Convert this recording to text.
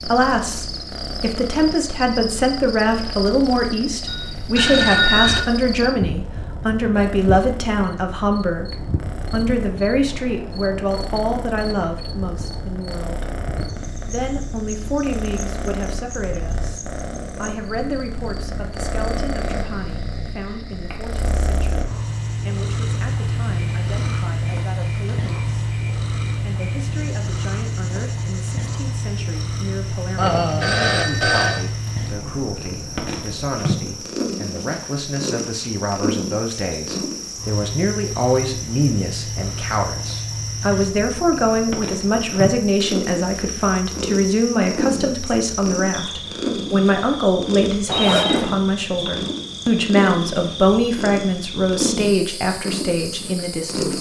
Alas, if the tempest had but sent the raft a little more east, we should have passed under Germany, under my beloved town of Hamburg, under the very street where dwelt all that I loved most in the world. Then only 40 leagues would have separated us. I have read the reports of the skeleton of Trapani, found in the 14th century, and which was at the time identified as that of Polyphemus, and the history of the giant unearthed in the 16th century near Palermo. The cruelty, dishonesty, and the recklessness of the sea robbers of those days, there was nearly always meanness and cowardice. I was therefore going with as much resignation as I could find to resume my accustomed place on the raft, when my uncle laid his hand upon my shoulder. Huge mounds of bony fragments rose stage after stage in the distance.